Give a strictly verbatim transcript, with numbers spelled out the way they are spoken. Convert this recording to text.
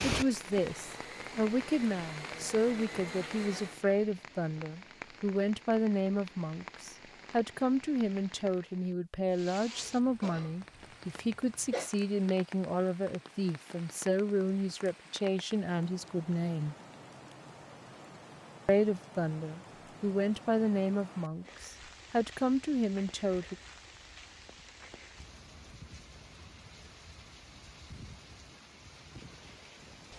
It was this: a wicked man, so wicked that he was afraid of thunder, who went by the name of Monks, had come to him and told him he would pay a large sum of money if he could succeed in making Oliver a thief and so ruin his reputation and his good name. Afraid of Thunder, who went by the name of Monks, had come to him and told him